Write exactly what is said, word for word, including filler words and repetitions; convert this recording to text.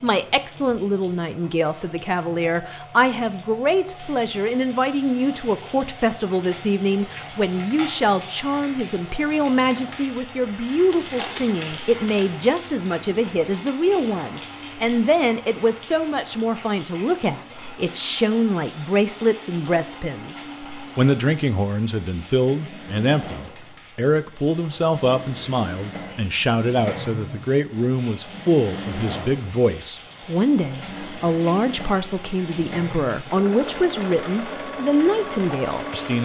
"My excellent little Nightingale," said the cavalier, "I have great pleasure in inviting you to a court festival this evening, when you shall charm His Imperial Majesty with your beautiful singing. It made just as much of a hit as the real one, and then it was so much more fine to look at. It shone like bracelets and breastpins." When the drinking horns had been filled and emptied, Eric pulled himself up and smiled and shouted out so that the great room was full of his big voice. One day a large parcel came to the Emperor, on which was written, "The Nightingale."